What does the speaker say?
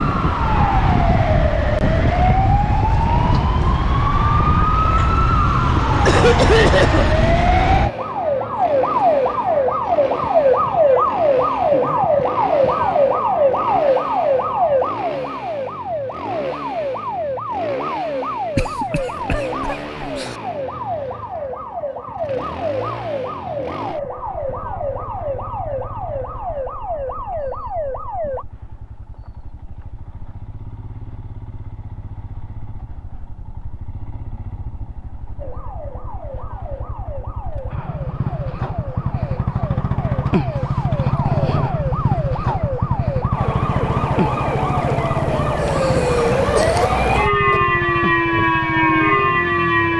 (no speech)